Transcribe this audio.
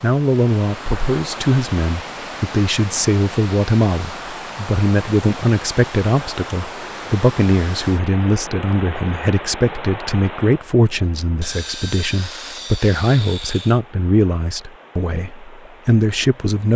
Now Lolonois proposed to his men that they should sail for Guatemala, but he met with an unexpected obstacle. The buccaneers who had enlisted under him had expected to make great fortunes in this expedition, but their high hopes had not been realized, and their ship was of no